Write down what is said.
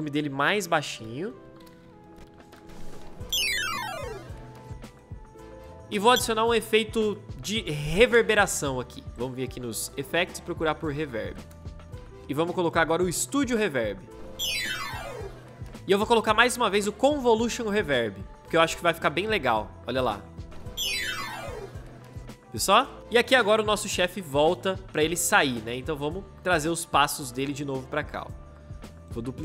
dele mais baixinho. E vou adicionar um efeito de reverberação aqui. Vamos vir aqui nos Effects e procurar por Reverb. E vamos colocar agora o Studio Reverb. E eu vou colocar mais uma vez o Convolution Reverb, porque eu acho que vai ficar bem legal. Olha lá. Viu só? E aqui agora o nosso chefe volta pra ele sair, né? Então vamos trazer os passos dele de novo pra cá, ó. Vou duplicar.